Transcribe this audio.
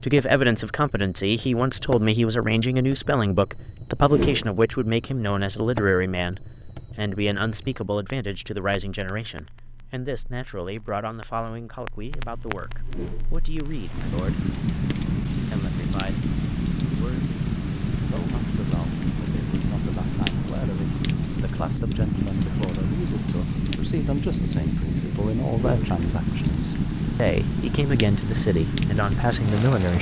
To give evidence of competency, he once told me he was arranging a new spelling book, the publication of which would make him known as a literary man, and be an unspeakable advantage to the rising generation, and this naturally brought on the following colloquy about the work. "What do you read, my lord?" Hamlet replied, "Words." "Well, Master Ralph, it was not a that I'm aware of it. The class of gentlemen before alluded to proceed on just the same principle in all their transactions." One day he came again to the city, and on passing the millinery